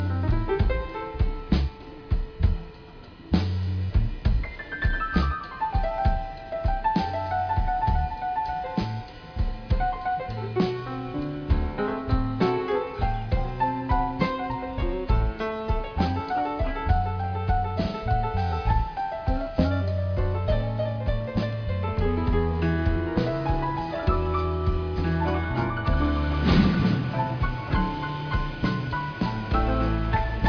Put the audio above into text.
(no speech)